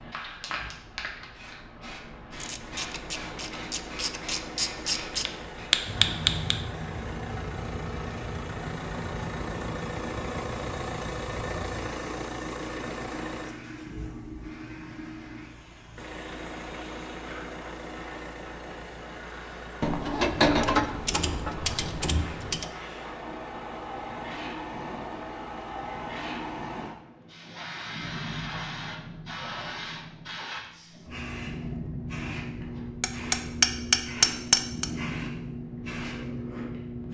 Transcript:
(no speech)